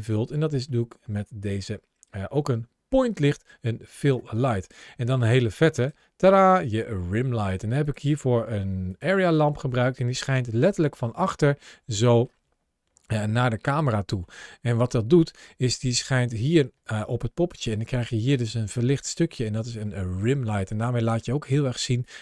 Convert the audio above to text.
vult. En dat doe ik met deze ook een point licht, een fill light. En dan een hele vette, tada, je rim light. En dan heb ik hiervoor een area lamp gebruikt en die schijnt letterlijk van achter zo naar de camera toe. En wat dat doet, is die schijnt hier op het poppetje. En dan krijg je hier dus een verlicht stukje. En dat is een rim light. En daarmee laat je ook heel erg zien